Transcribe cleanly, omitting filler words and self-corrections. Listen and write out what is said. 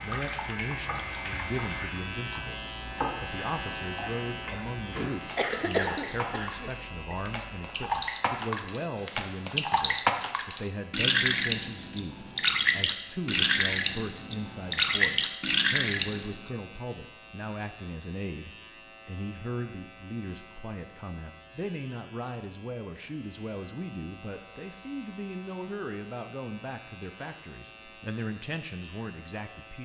No explanation was given for the Invincible, but the officers rode among the groups and made a careful inspection of arms and equipment. It was well for the Invincible that they had dug their trenches deep, as 2 of the shells burst inside the fort. Harry was with Colonel Talbot, now acting as an aide, and he heard the leader's quiet comment. "They may not ride as well or shoot as well as we do, but they seem to be in no hurry about going back to their factories, and their intentions weren't exactly peaceful."